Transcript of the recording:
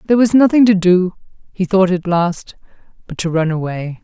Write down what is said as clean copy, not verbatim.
There was nothing to do, he thought at last, but to run away.